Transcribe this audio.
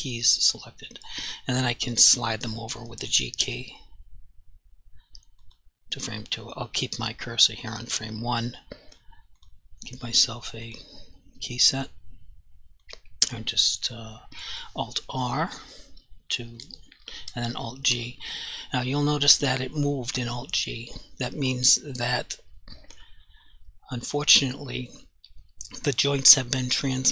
keys selected, and then I can slide them over with the G key to frame 2. I'll keep my cursor here on frame 1, give myself a key set, and just Alt R to, and then Alt G. Now you'll notice that it moved in Alt G. That means that unfortunately the joints have been